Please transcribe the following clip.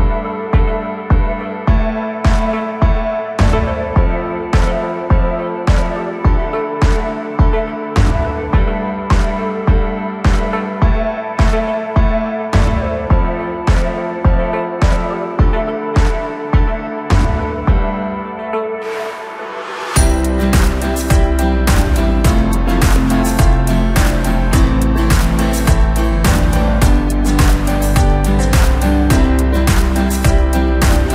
(no speech)